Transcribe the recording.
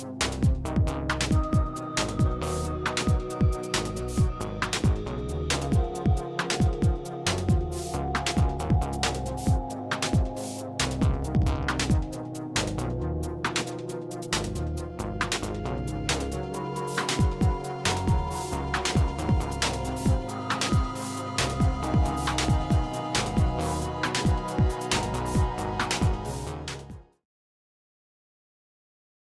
(no speech)